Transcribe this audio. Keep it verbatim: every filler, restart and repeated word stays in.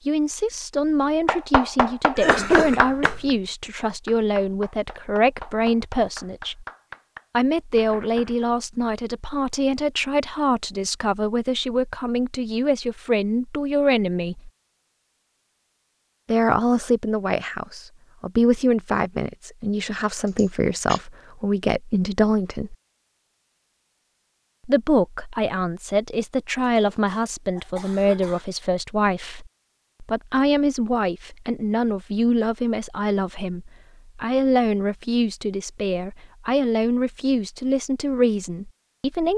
You insist on my introducing you to Dexter, and I refuse to trust you alone with that correct-brained personage. I met the old lady last night at a party, and I tried hard to discover whether she were coming to you as your friend or your enemy. They are all asleep in the White House. I'll be with you in five minutes, and you shall have something for yourself when we get into Dollington. The book, I answered, is the trial of my husband for the murder of his first wife. But I am his wife, and none of you love him as I love him. I alone refuse to despair. I alone refuse to listen to reason. Even